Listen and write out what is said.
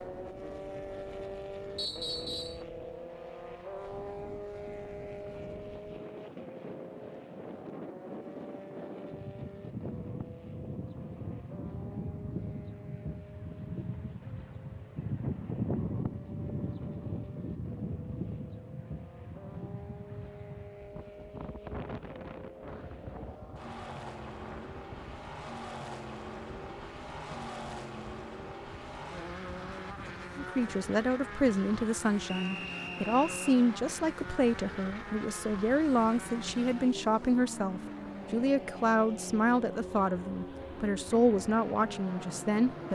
Creatures let out of prison into the sunshine. It all seemed just like a play to her. It was so very long since she had been shopping herself. Julia Cloud smiled at the thought of them, but her soul was not watching them just then.